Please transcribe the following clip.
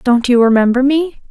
Don't you remember me?